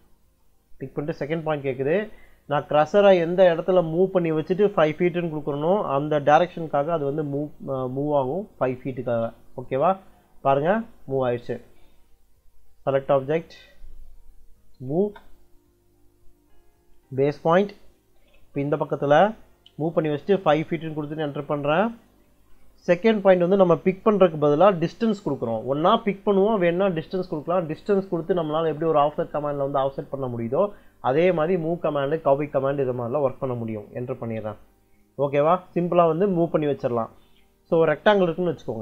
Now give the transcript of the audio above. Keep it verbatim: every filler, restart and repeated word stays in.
Big பண்ணிட்டு second point கேட்குது. நான் க்ரஷரை எந்த இடத்துல மூவ் பண்ணி வச்சுட்டு ஃபைவ் ஃபீட்டுன்னு கொடுக்குறனோ அந்த டேரெக்ஷனுக்காக அது வந்து மூவ் மூவ் ஆகும் ஃபைவ் ஃபீட்டுக்காக. ஓகேவா, பாருங்கள் மூவ் ஆயிடுச்சு. Select object, move base point. இப்போ இந்த பக்கத்தில் மூவ் பண்ணி வச்சுட்டு ஃபைவ் ஃபீட்டுன்னு கொடுத்துட்டு என்டர் பண்ணுறேன். செகண்ட் பாயிண்ட் வந்து நம்ம பிக் பண்ணுறதுக்கு பதிலாக டிஸ்டன்ஸ் கொடுக்குறோம். ஒன்றா பிக் பண்ணுவோம், வேணுன்னா டிஸ்டன்ஸ் கொடுக்கலாம். டிஸ்டன்ஸ் கொடுத்து நம்மளால் எப்படி ஒரு ஆஃப்செட் கமாண்டில் வந்து ஆஃப்செட் பண்ண முடியுதோ அதே மாதிரி மூவ் கமாண்டு, காப்பி கமாண்டு இது மாதிரிலாம் ஒர்க் பண்ண முடியும். என்டர் பண்ணிடுறேன். ஓகேவா, சிம்பிளாக வந்து மூவ் பண்ணி வச்சிடலாம். ஸோ ரெக்டாங்கிள் இருக்குன்னு வச்சுக்கோங்க.